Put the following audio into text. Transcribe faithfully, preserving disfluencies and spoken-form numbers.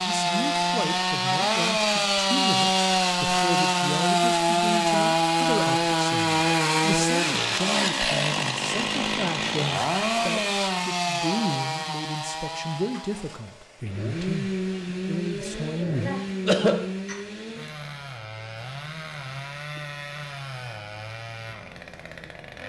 This new flight had not lasted two minutes before the geologist began to look for their opposite. The sun generally falls in such a fashion that its gloom made inspection very difficult. They returned early this morning.